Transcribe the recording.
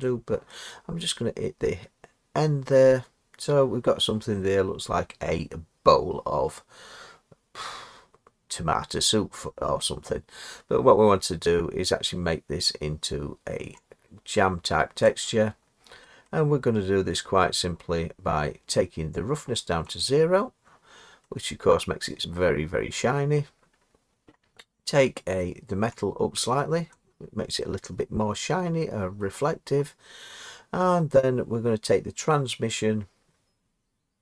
do, but I'm just going to hit the end there. So we've got something there, looks like a bowl of tomato soup or something. But what we want to do is actually make this into a jam type texture, and we're going to do this quite simply by taking the roughness down to 0, which of course makes it very, very shiny. Take the metal up slightly, it makes it a little bit more shiny or reflective, and then we're going to take the transmission